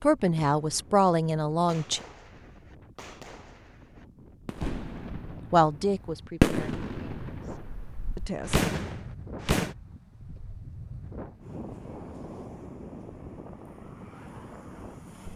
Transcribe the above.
Torpenhow was sprawling in a long chair, while Dick was preparing the test.